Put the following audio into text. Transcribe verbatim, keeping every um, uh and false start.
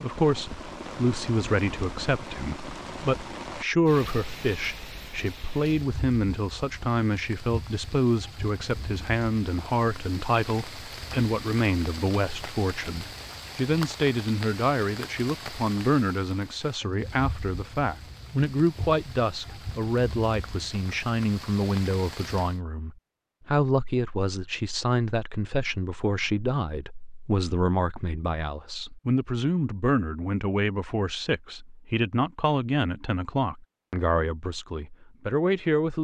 Of course, Lucy was ready to accept him, but, sure of her fish, she played with him until such time as she felt disposed to accept his hand and heart and title, and what remained of the West fortune. She then stated in her diary that she looked upon Bernard as an accessory after the fact. When it grew quite dusk, a red light was seen shining from the window of the drawing-room. How lucky it was that she signed that confession before she died, was the remark made by Alice. When the presumed Bernard went away before six, he did not call again at ten o'clock. Angaria brusquely, "Better wait here with